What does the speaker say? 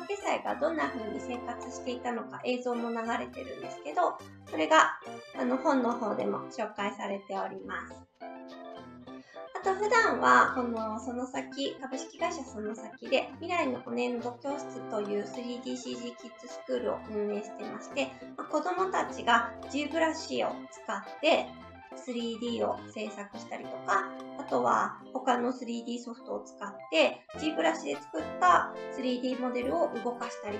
決済がどんな風に生活していたのか映像も流れてるんですけど、それが本の方でも紹介されております。あと普段はその先株式会社その先で未来のお粘土教室という 3DCG キッズスクールを運営してまして、子どもたちが G ブラシを使って3D を制作したりとか、あとは他の 3D ソフトを使って G ブラシで作った 3D モデルを動かしたり